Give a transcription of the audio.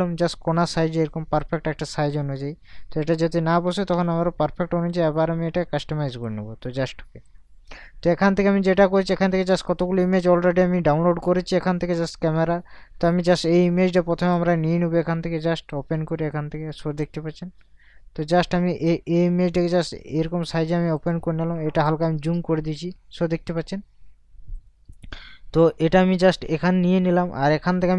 Just কোনা size এরকম perfect একটা সাইজ অনুযায়ী। তো এটা যদি না বসে তখন আমার পারফেক্ট অনুযায়ী আবার আমি এটা কাস্টমাইজ করে নেব। তো জাস্ট ওকে। তো এখান থেকে আমি যেটা করেছি, এখান থেকে জাস্ট কতগুলো ইমেজ অলরেডি আমি ডাউনলোড করেছি এখান থেকে জাস্ট ক্যামেরা। তো আমি জাস্ট এই ইমেজটা প্রথমে আমরা নিয়ে নেব এখান থেকে, জাস্ট ওপেন করে এখান থেকে শো দেখতে পাচ্ছেন। তো জাস্ট আমি এই ইমেজটাকে জাস্ট এরকম সাইজে আমি ওপেন করে নিলাম। এটা হালকা আমি জুম করে দিয়েছি, শো দেখতে পাচ্ছেন। তো এটা আমি জাস্ট এখানে নিয়ে নিলাম, আর এখান থেকে